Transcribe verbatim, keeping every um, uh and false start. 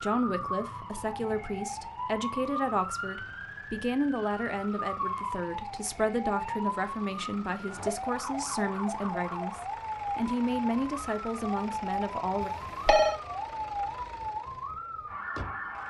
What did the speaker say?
John Wycliffe, a secular priest, educated at Oxford, began in the latter end of Edward the Third to spread the doctrine of Reformation by his discourses, sermons, and writings, and he made many disciples amongst men of all ranks.